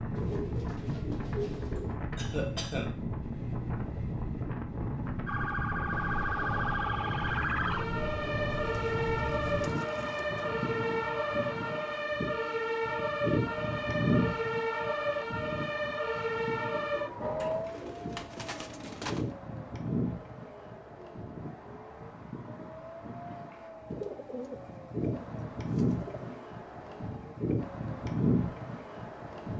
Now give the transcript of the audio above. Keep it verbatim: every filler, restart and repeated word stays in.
(no speech)